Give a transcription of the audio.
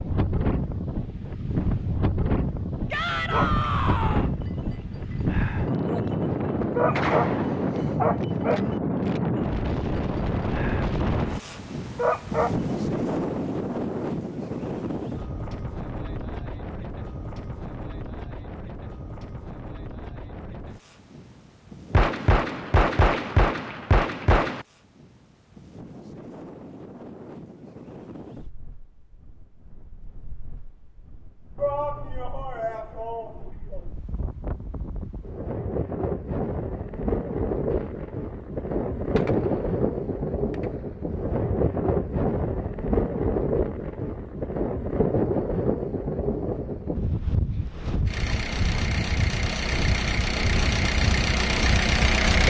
(no speech)